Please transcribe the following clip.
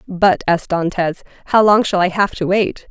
"But," asked Dantès, "how long shall I have to wait?"